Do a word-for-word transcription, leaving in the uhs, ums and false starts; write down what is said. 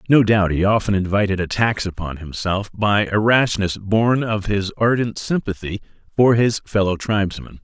No doubt he often invited attacks upon himself by a rashness born of his ardent sympathy for his fellow tribesmen.